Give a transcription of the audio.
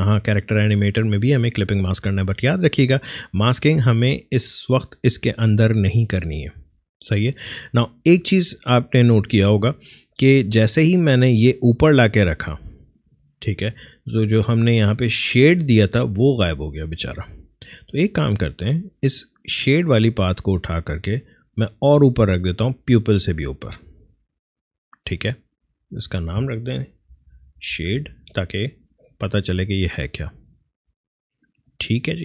हाँ, character animator में भी हमें क्लिपिंग मास्क करना है, बट याद रखिएगा मास्किंग हमें इस वक्त इसके अंदर नहीं करनी है। सही है ना। एक चीज़ आपने नोट किया होगा कि जैसे ही मैंने ये ऊपर ला के रखा, ठीक है, तो जो हमने यहाँ पे शेड दिया था वो गायब हो गया बेचारा। तो एक काम करते हैं, इस शेड वाली पाथ को उठा करके मैं और ऊपर रख देता हूँ, प्यूपिल से भी ऊपर। ठीक है, इसका नाम रख दें शेड, ताकि पता चले कि ये है क्या। ठीक है जी।